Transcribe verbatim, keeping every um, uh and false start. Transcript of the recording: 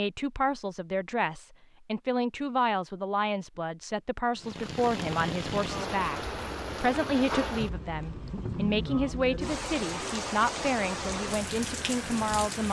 made two parcels of their dress, and filling two vials with the lion's blood, set the parcels before him on his horse's back. Presently he took leave of them, and making his way to the city, ceased not faring till he went into King Camaralzaman.